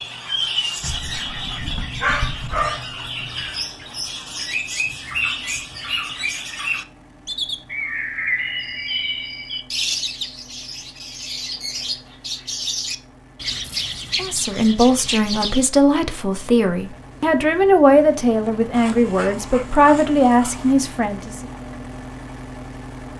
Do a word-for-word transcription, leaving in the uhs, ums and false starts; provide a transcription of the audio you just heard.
In bolstering up his delightful theory. He had driven away the tailor with angry words, but privately asking his friend to see.